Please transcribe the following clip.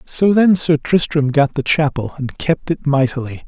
So then Sir Tristram gat the chapel, and kept it mightily,